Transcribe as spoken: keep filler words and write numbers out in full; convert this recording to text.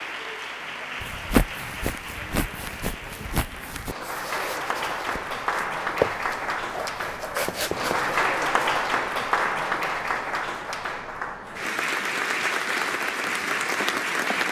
(no speech)